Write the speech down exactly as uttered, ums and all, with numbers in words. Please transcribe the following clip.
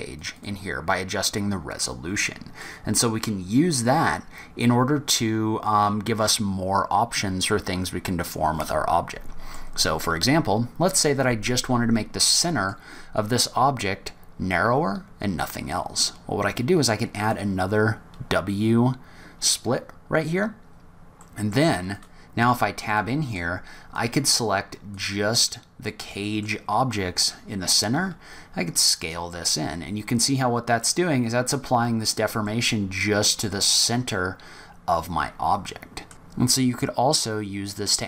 page in here by adjusting the resolution. And so we can use that in order to um, give us more options for things we can deform with our object. So for example, let's say that I just wanted to make the center of this object narrower and nothing else. Well, what I could do is I could add another W split right here. And then now if I tab in here, I could select just the cage objects in the center. I could scale this in, and you can see how what that's doing is that's applying this deformation just to the center of my object. And so you could also use this to